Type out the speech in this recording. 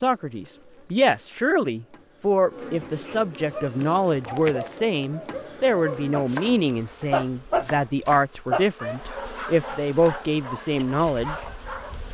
Socrates: Yes, surely. For if the subject of knowledge were the same, there would be no meaning in saying that the arts were different, if they both gave the same knowledge.